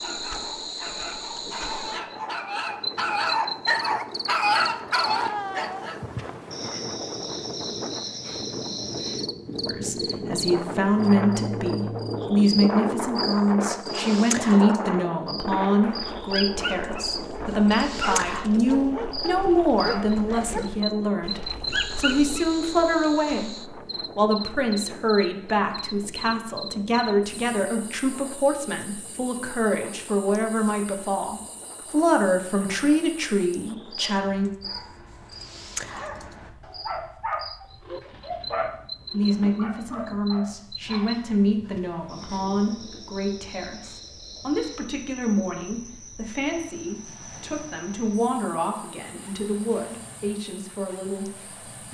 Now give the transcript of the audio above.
As he had found meant to be. In these magnificent garments, she went to meet the gnome upon the great terrace. But the magpie knew no more than the lesson he had learned, so he soon fluttered away, while the prince hurried back to his castle to gather together a troop of horsemen, full of courage for whatever might befall. Fluttered from tree to tree, chattering. In these magnificent garments, she went to meet the gnome upon the great terrace. On this particular morning, the fancy took them to wander off again into the wood, patience for a little